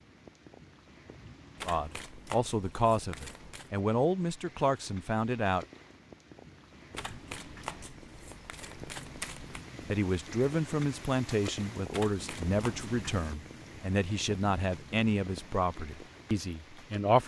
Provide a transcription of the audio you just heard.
Odd. Also the cause of it. And when old Mr. Clarkson found it out, that he was driven from his plantation with orders never to return, and that he should not have any of his property. Easy and offer